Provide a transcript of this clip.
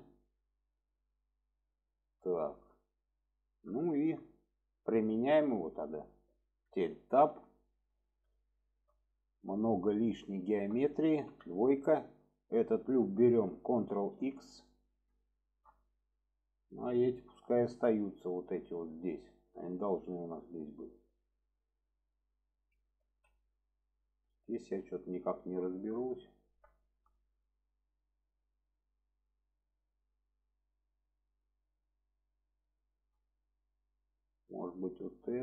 Так. Ну и применяем его тогда. Теперь Tab. Много лишней геометрии. 2. Этот люк берем Ctrl-X. А эти пускай остаются вот эти вот здесь. Они должны у нас здесь быть. Здесь я что-то никак не разберусь. Может быть вот это.